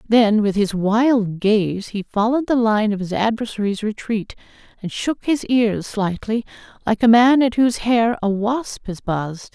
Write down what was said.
Then, with his wild gaze, he followed the line of his adversary's retreat, and shook his ears slightly, like a man at whose hair a wasp has buzzed.